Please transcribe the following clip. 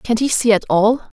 Can't he see at all?